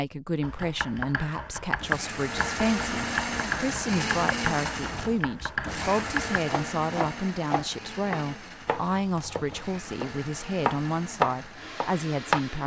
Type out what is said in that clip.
make a good impression and perhaps catch Osterbridge's fancy, Chris, in his bright parakeet plumage, bobbed his head and sidled up and down the ship's rail, eyeing Osterbridge horsey with his head on one side, as he had seen